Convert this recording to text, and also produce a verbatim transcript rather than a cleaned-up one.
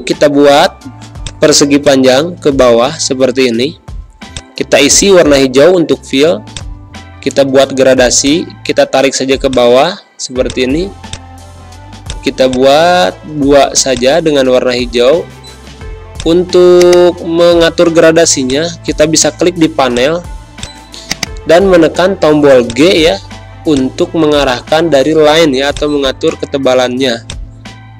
Kita buat persegi panjang ke bawah seperti ini. Kita isi warna hijau untuk fill. Kita buat gradasi, kita tarik saja ke bawah seperti ini. Kita buat dua saja dengan warna hijau. Untuk mengatur gradasinya, kita bisa klik di panel dan menekan tombol G ya, untuk mengarahkan dari line ya, atau mengatur ketebalannya.